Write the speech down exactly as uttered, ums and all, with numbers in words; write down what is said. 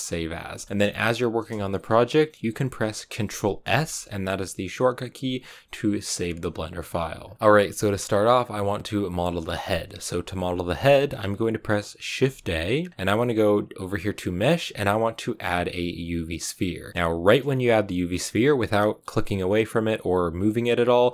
save as. And then as you're working on the project, you can press Control S, and that is the shortcut key to save the Blender file. All right, so to start off, I want to model the head. So to model the head, I'm going to press Shift A, and I want to go over here to Mesh, and I want to add a U V sphere. Now, right when you add the U V sphere, without clicking away from it or moving it at all,